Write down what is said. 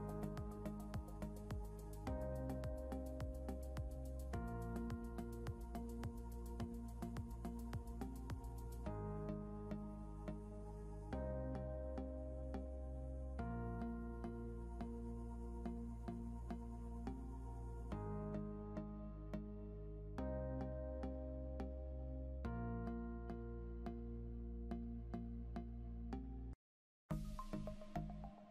(no speech)